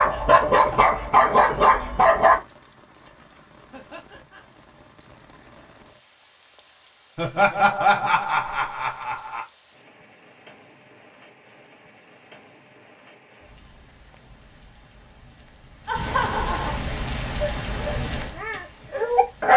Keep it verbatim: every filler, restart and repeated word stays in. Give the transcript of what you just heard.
(no speech)